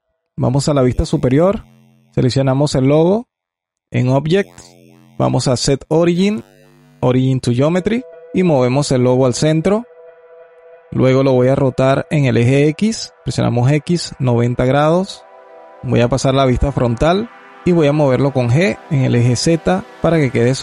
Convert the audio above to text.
Vamos a la vista superior, seleccionamos el logo, en Object, vamos a Set Origin, Origin to Geometry y movemos el logo al centro. Luego lo voy a rotar en el eje X, presionamos X, 90 grados. Voy a pasar la vista frontal y voy a moverlo con G en el eje Z para que quede